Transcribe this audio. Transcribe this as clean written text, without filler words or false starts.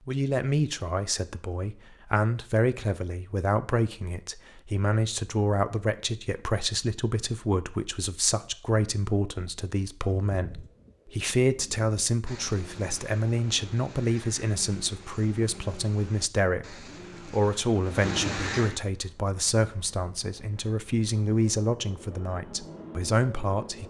"Will you let me try?" said the boy, and, very cleverly, without breaking it, he managed to draw out the wretched yet precious little bit of wood which was of such great importance to these poor men. He feared to tell the simple truth lest Emmeline should not believe his innocence of previous plotting with Miss Derrick, or at all events should be irritated by the circumstances into refusing Louise a lodging for the night. For his own part, he